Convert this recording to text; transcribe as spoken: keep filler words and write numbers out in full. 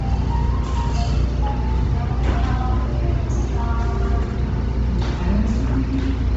(no speech)